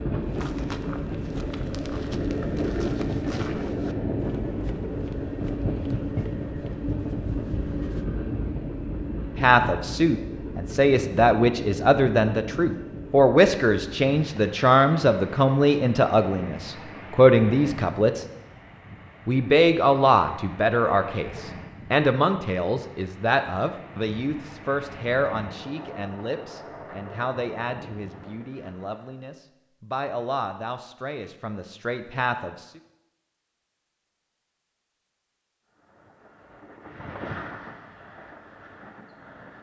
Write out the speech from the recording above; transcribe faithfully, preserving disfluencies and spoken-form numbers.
Path of sooth, and sayest that which is other than the truth. For whiskers change the charms of the comely into ugliness. Quoting these couplets, we beg Allah to better our case. And among tales is that of the youth's first hair on cheek and lips, and how they add to his beauty and loveliness. By Allah, thou strayest from the straight path of sooth.